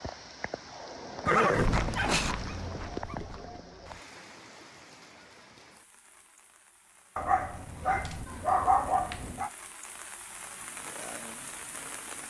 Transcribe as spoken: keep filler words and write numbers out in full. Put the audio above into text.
(no speech)